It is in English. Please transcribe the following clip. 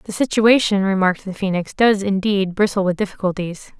The situation, remarked the Phoenix, does indeed bristle with difficulties.